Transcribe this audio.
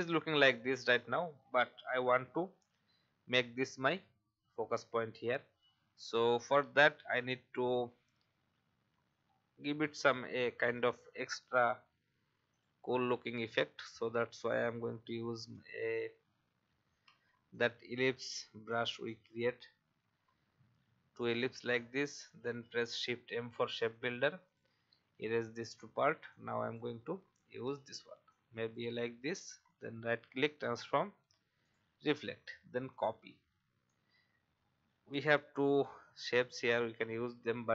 is looking like this right now, but I want to make this my focus point here. So for that I need to give it some a kind of extra cool looking effect. So that's why I'm going to use that ellipse brush we create. To ellipse like this, then press Shift M for shape builder, erase this two part. Now I'm going to use this one, maybe like this, then right click, transform, reflect, then copy. We have two shapes here, we can use them, but